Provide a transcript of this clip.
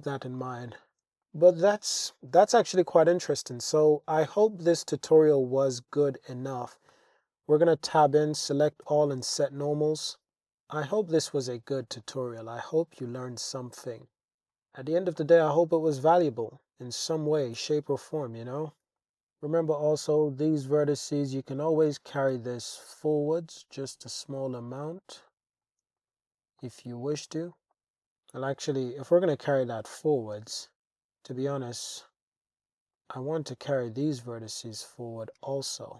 that in mind. But that's actually quite interesting. So I hope this tutorial was good enough. We're going to tab in, select all, and set normals. I hope this was a good tutorial. I hope you learned something. At the end of the day, I hope it was valuable in some way, shape, or form, you know. Remember also, these vertices, you can always carry this forwards, just a small amount, if you wish to. And actually, if we're going to carry that forwards, to be honest, I want to carry these vertices forward also.